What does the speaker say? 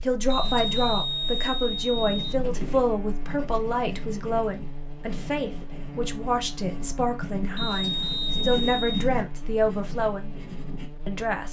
till drop by drop the cup of joy filled full with purple light was glowing, and faith, which washed it sparkling high, still never dreamt the overflowing. And dress